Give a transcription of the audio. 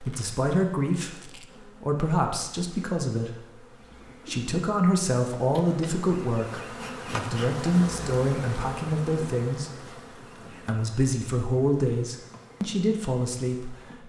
But despite her grief, or perhaps just because of it, she took on herself all the difficult work of directing, storing and packing of their things, and was busy for whole days. She did fall asleep,